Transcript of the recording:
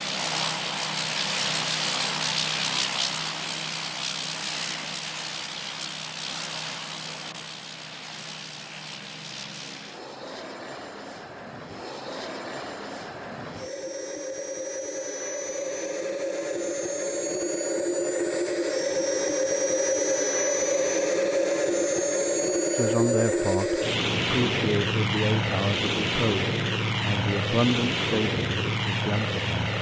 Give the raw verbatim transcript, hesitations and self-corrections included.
On their part, appreciated the eight hours of repose and the abundant savings of the Jantapan.